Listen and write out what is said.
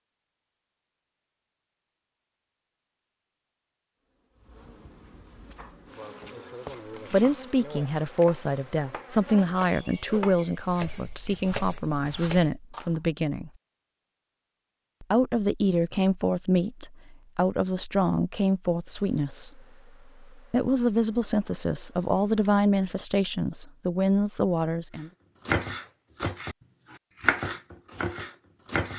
But in speaking had a foresight of death. Something higher than two wills in conflict, seeking compromise, was in it from the beginning. Out of the eater came forth meat. Out of the strong came forth sweetness. It was the visible synthesis of all the divine manifestations, the winds, the waters, and